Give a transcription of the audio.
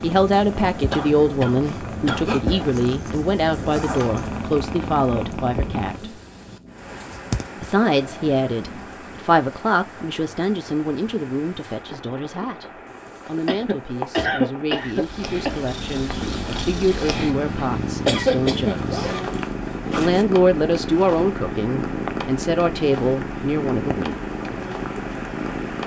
He held out a packet to the old woman, who took it eagerly and went out by the door, closely followed by her cat. Besides, he added, at 5 o'clock, Monsieur Stangerson went into the room to fetch his daughter's hat. On the mantelpiece was arrayed the innkeeper's collection of figured earthenware pots and stone jugs. The landlord let us do our own cooking, and set our table near one of the windows.